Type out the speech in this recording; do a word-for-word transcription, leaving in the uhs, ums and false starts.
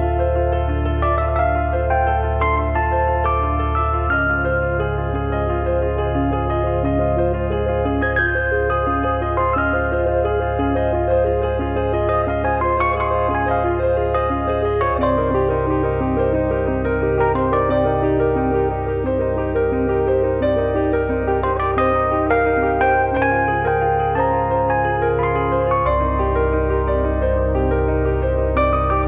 (no speech)